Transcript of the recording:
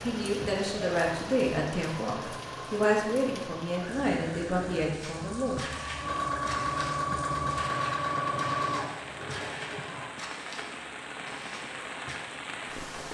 He knew that I should arrive today at 10 o'clock. He was waiting for me at 9 and did not hear it from the moon.